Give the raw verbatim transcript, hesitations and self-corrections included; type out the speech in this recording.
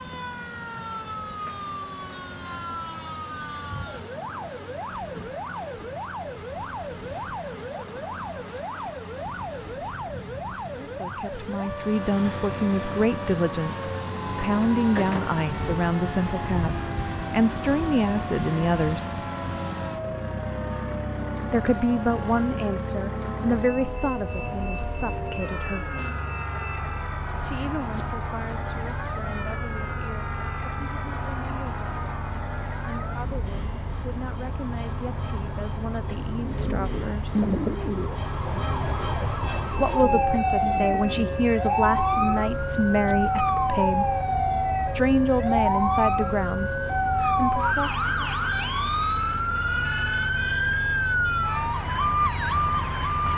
I kept my three duns working with great diligence, pounding down ice around the central cask and stirring the acid in the others. There could be but one answer, and the very thought of it almost suffocated her. She even went so far as to whisper in Beverly's ear that he did not remember her, and probably would not recognize Yetive as one of the eavesdroppers. What will the princess say when she hears of last night's merry escapade? Strange old man inside the grounds, and professed